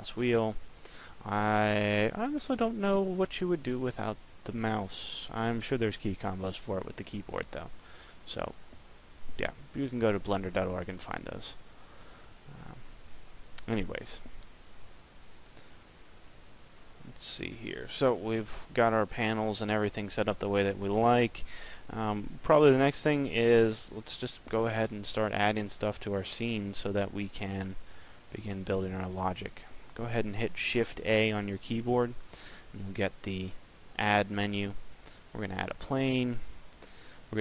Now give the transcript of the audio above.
This wheel. I honestly don't know what you would do without the mouse. I'm sure there's key combos for it with the keyboard, though. So, yeah, you can go to blender.org and find those. Anyways, let's see here. So we've got our panels and everything set up the way that we like. Probably the next thing is let's just go ahead and start adding stuff to our scene so that we can begin building our logic. Go ahead and hit Shift-A on your keyboard and you'll get the Add menu. We're going to add a plane.